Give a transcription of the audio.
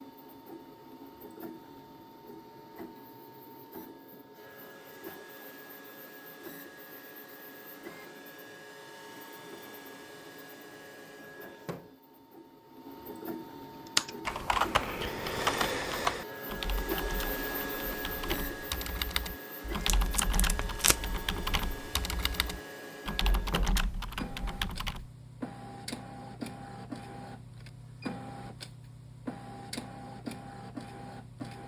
(no speech)